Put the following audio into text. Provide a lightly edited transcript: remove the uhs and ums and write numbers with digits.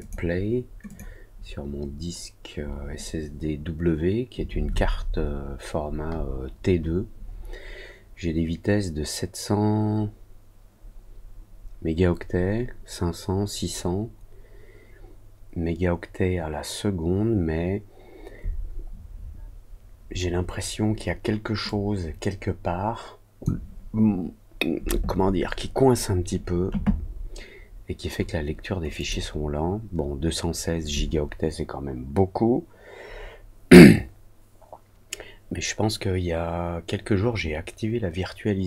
Play sur mon disque SSD W qui est une carte format T2. J'ai des vitesses de 700 mégaoctets, 500, 600 mégaoctets à la seconde, mais j'ai l'impression qu'il y a quelque chose quelque part, comment dire, qui coince un petit peu et qui fait que la lecture des fichiers sont lents. Bon, 216 gigaoctets c'est quand même beaucoup, mais je pense qu'il y a quelques jours j'ai activé la virtualisation